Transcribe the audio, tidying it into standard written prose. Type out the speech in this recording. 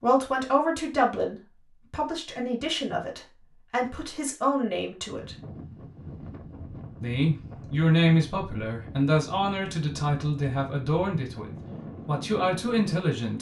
Walt went over to Dublin, published an edition of it, and put his own name to it. Lee, your name is popular, and does honor to the title they have adorned it with. But you are too intelligent